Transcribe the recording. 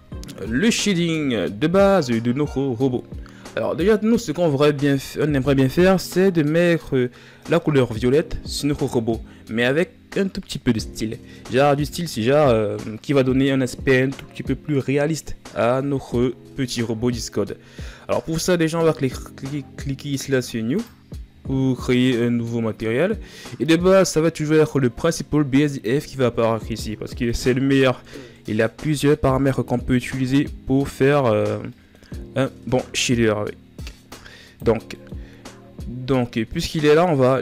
Le shading de base de notre robot. Alors déjà, nous, ce qu'on aimerait bien faire, c'est de mettre la couleur violette sur notre robot, mais avec un tout petit peu de style. Genre du style, c'est genre qui va donner un aspect un tout petit peu plus réaliste à notre petit robot Discord. Alors pour ça, déjà, on va cliquer ici là sur New pour créer un nouveau matériel. Et de base, ça va toujours être le principal BSDF qui va apparaître ici, parce que c'est le meilleur. Il y a plusieurs paramètres qu'on peut utiliser pour faire un bon shader avec. Donc puisqu'il est là, on va